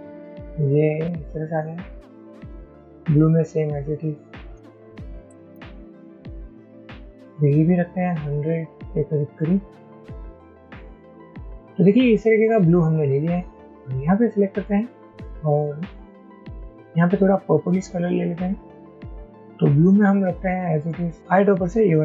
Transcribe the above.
ये इस तरह से आ गया। ब्लू में सेम एज इट इज यही भी रखते हैं 100 के करीब। तो देखिए इस तरीके का ब्लू हमने ले लिया है। हम यहाँ पे सिलेक्ट करते हैं और यहाँ पे थोड़ा पर्पलिश कलर ले लेते हैं। तो ब्लू में हम रखते हैं as it is I topper से